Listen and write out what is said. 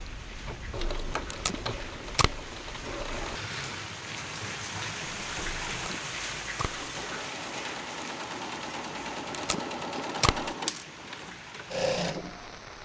(no speech)